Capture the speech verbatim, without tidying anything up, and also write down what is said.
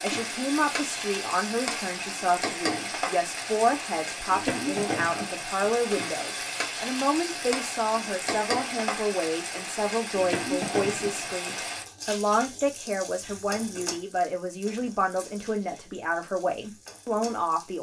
As she came up the street on her return, she saw three, yes, four heads popping in and out of the parlor windows. In a moment they saw her, several hands were waved, and several joyful voices screamed. Her long, thick hair was her one beauty, but it was usually bundled into a net to be out of her way. Blown off, the